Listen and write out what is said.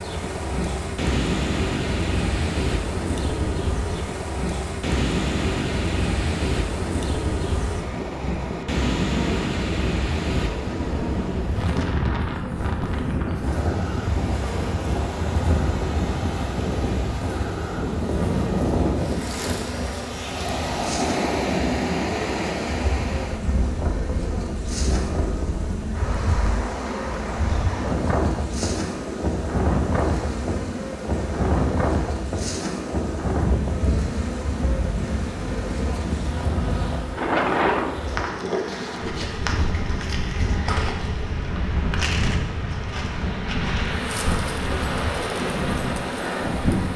(no speech)